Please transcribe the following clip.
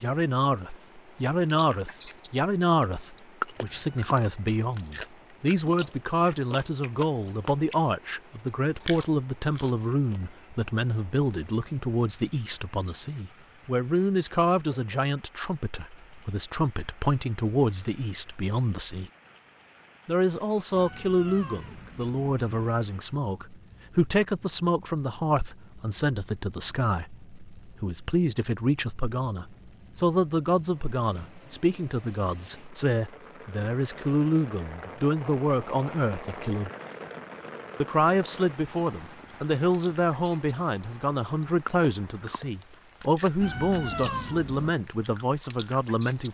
Yarinareth, Yarinareth, Yarinareth, which signifieth beyond. These words be carved in letters of gold upon the arch of the great portal of the temple of Rune that men have builded looking towards the east upon the sea, where Rune is carved as a giant trumpeter, with his trumpet pointing towards the east beyond the sea. There is also Kilulugul, the lord of arising smoke, who taketh the smoke from the hearth and sendeth it to the sky, who is pleased if it reacheth Pegana, so that the gods of Pegana, speaking to the gods, say, There is Kilulugul doing the work on earth of Kilul. The cry have slid before them, and the hills of their home behind have gone 100,000 to the sea, over whose bowls doth Slid lament with the voice of a god lamenting